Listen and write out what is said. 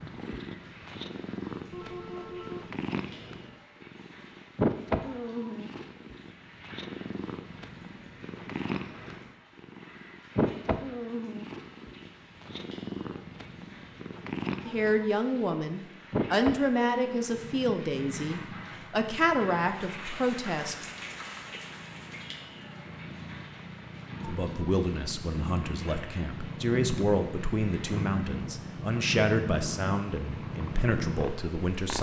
Haired young woman, undramatic as a field daisy, a cataract of protest. Above the wilderness when the hunters left camp, a mysterious world between the two mountains, unshattered by sound and impenetrable to the winter